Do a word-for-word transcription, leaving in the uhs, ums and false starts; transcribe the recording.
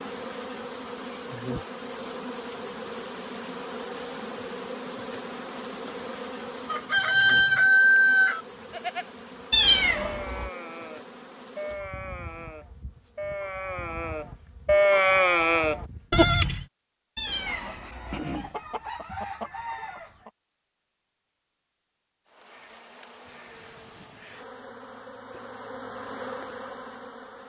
Mhm. Mhm.